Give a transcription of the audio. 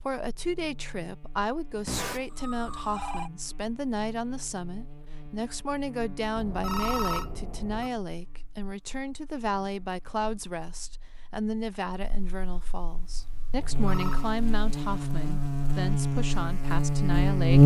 For a 2-day trip, I would go straight to Mount Hoffman, spend the night on the summit, next morning go down by May Lake to Tenaya Lake, and return to the valley by Clouds Rest and the Nevada and Vernal Falls. Next morning, climb Mount Hoffman, thence push on past Tenaya Lake